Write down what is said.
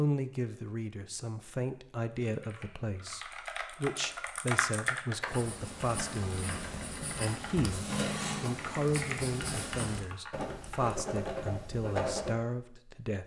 only give the reader some faint idea of the place, which, they said, was called the fasting room, and he, incorrigible offenders, fasted until they starved to death.